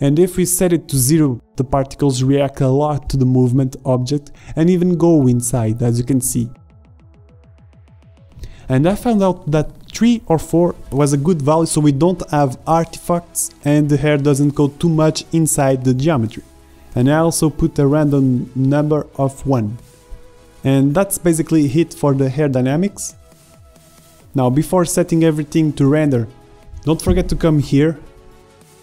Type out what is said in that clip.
And if we set it to 0, the particles react a lot to the movement object and even go inside, as you can see. And I found out that 3 or 4 was a good value, so we don't have artifacts and the hair doesn't go too much inside the geometry. And I also put a random number of 1. And that's basically it for the hair dynamics. Now, before setting everything to render, don't forget to come here